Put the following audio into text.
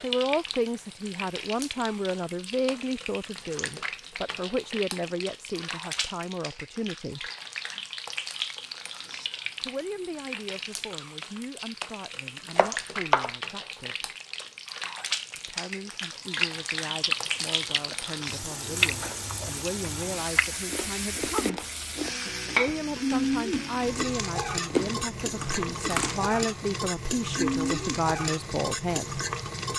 They were all things that he had at one time or another vaguely thought of doing, but for which he had never yet seemed to have time or opportunity. To William, the idea of reform was new and startling, and not wholly unattractive. Determined and eager was the eye that the small girl turned upon William, and William realised that his time had come. William had sometimes idly imagined the impact of a pea set violently from a pea shooter with the gardener's bald head.